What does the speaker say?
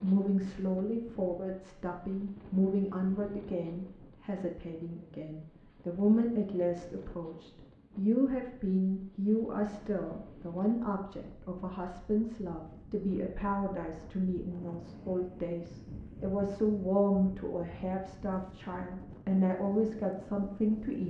moving slowly forward, stopping, moving onward again, hesitating again. The woman at last approached. You have been, you are still, the one object of a husband's love, to be a paradise to me in those old days. It was so warm to a half-starved child, and I always got something to eat.